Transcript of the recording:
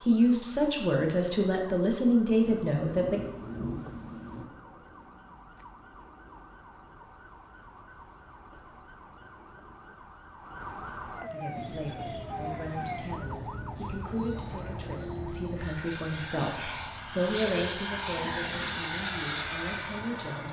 He used such words as to let the listening David know that the against slavery, and running to Canada, he concluded to take a trip and see the country for himself. So he arranged his affairs with this in view and left Henry Jones